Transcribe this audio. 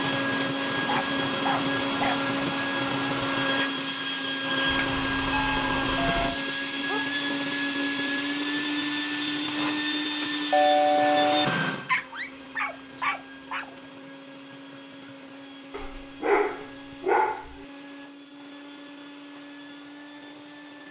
(no speech)